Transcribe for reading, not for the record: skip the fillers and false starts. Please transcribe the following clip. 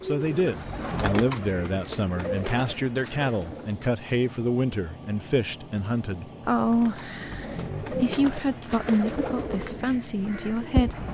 So they did, and lived there that summer, and pastured their cattle, and cut hay for the winter, and fished and hunted. Oh, if you had but not got this fancy into your head.